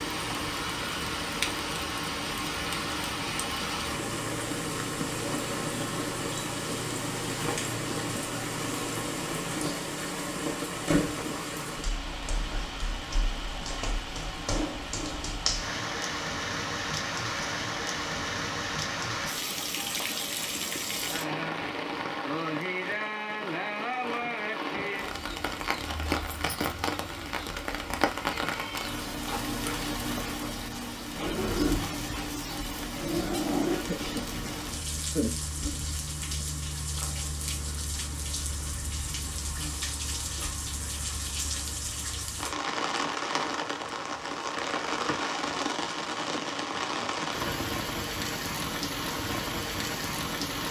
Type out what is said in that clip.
(no speech)